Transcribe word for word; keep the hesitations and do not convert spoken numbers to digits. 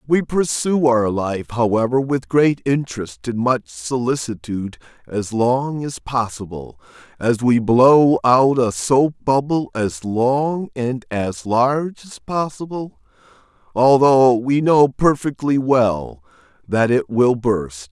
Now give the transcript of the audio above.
We pursue our life, however, with great interest and much solicitude as long as possible, as we blow out a soap bubble as long and as large as possible, although we know perfectly well that it will burst.